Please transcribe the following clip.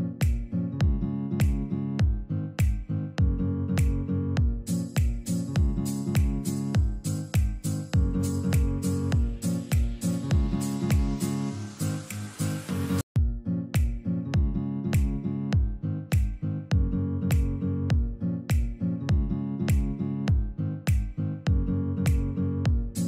(no speech)